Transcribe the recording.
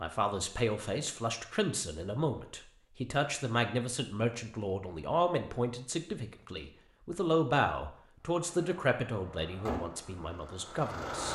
My father's pale face flushed crimson in a moment. He touched the magnificent merchant lord on the arm and pointed significantly, with a low bow, towards the decrepit old lady who had once been my mother's governess.